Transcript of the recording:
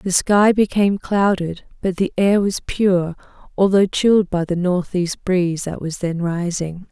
The sky became clouded, but the air was pure, although chilled by the northeast breeze that was then rising.